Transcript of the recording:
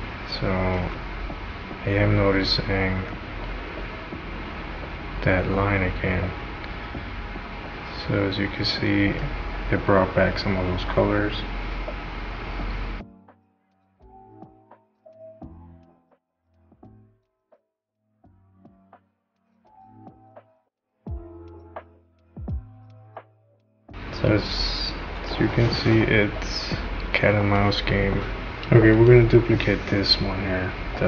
So I am noticing that line again. So as you can see, it brought back some of those colors. So as you can see, it's cat and mouse game. Okay, we're gonna duplicate this one here.